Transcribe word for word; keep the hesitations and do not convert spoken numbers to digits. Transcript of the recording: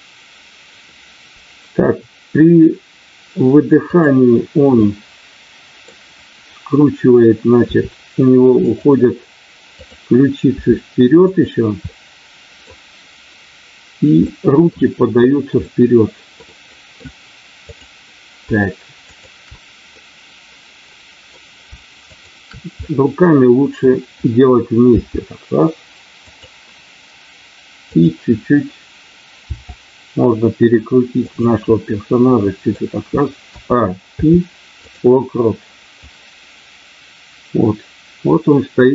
Так, при выдыхании он скручивает, значит, у него уходят ключицы вперед еще, и руки подаются вперед. Так. Руками лучше делать вместе. Так, раз. И чуть-чуть можно перекрутить нашего персонажа. Чуть-чуть так раз. А, и локрот. Вот. Вот он стоит.